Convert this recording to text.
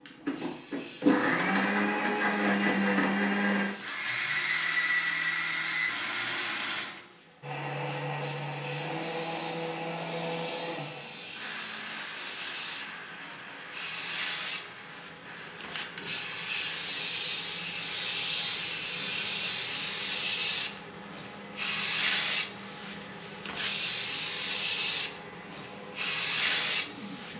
(no speech)